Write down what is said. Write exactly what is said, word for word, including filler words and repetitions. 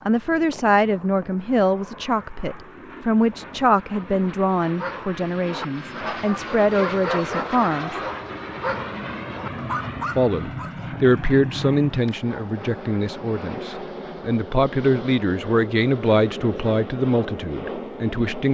On the further side of Norcombe Hill was a chalk pit, from which chalk had been drawn for generations, and spread over adjacent farms. Fallen, there appeared some intention of rejecting this ordinance, and the popular leaders were again obliged to apply to the multitude, and to extinguish